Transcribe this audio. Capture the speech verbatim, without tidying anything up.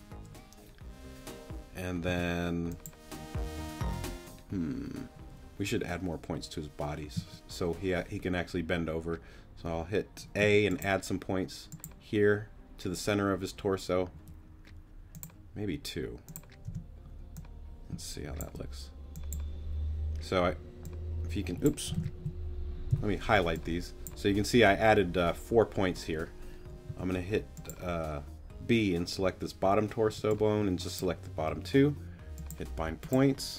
And then, hmm, we should add more points to his bodies so he he can actually bend over. So I'll hit A and add some points here to the center of his torso. Maybe two. Let's see how that looks. So I, if you can, oops, let me highlight these. So you can see I added uh, four points here. I'm going to hit uh, B and select this bottom torso bone and just select the bottom two. Hit bind points.